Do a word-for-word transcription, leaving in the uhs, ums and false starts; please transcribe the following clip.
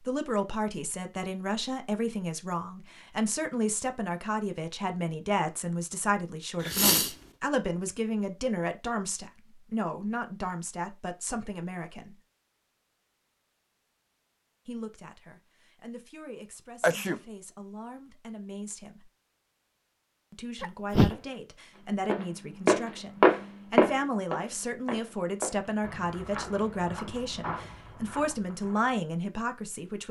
The Liberal Party said that in Russia everything is wrong, and certainly Stepan Arkadyevitch had many debts and was decidedly short of money. Alabin was giving a dinner at Darmstadt. No, not Darmstadt, but something American. He looked at her, and the fury expressed in her face alarmed and amazed him. Constitution quite out of date, and that it needs reconstruction. And family life certainly afforded Stepan Arkadyevitch little gratification, and forced him into lying and hypocrisy, which